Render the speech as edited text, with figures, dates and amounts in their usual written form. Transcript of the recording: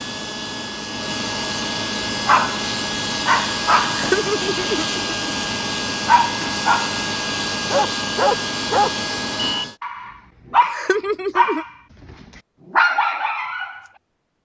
(no speech)